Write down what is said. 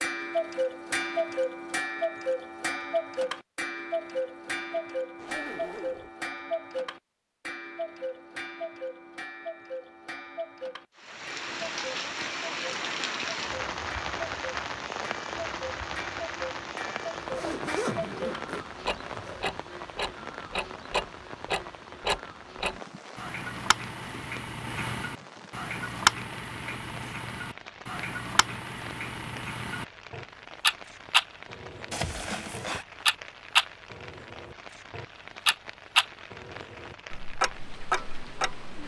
(no speech)